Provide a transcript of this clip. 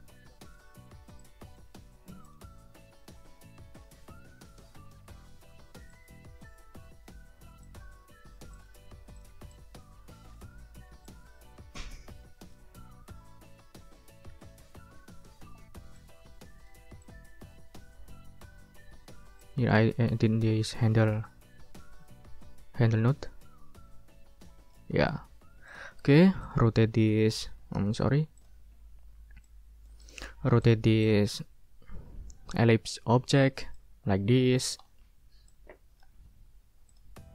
Here I did this handle node. Yeah. Okay, rotate this. Rotate this ellipse object like this.